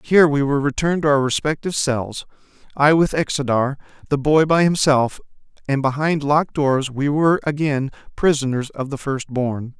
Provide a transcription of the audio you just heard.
Here we were returned to our respective cells, I with Exodar, the boy by himself, and behind locked doors we were again prisoners of the firstborn.